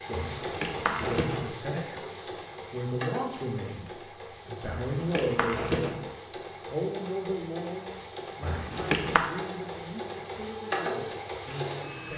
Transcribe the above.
They went to the Senate House, where the laws were made. Bowing low, they said, "O noble lords, last night we dreamed that we could clear the world, and